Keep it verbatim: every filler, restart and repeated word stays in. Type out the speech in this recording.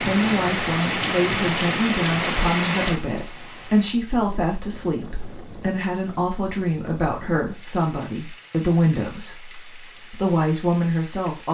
Then the Wise Woman laid her gently down upon the heather bed, and she fell fast asleep, and had an awful dream about her Somebody at the windows. The Wise Woman herself